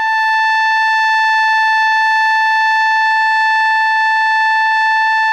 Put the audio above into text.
(no speech)